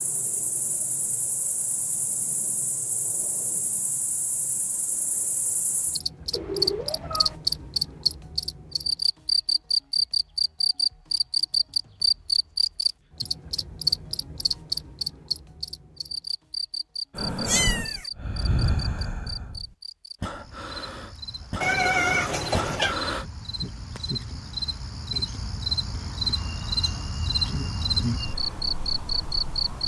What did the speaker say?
(no speech)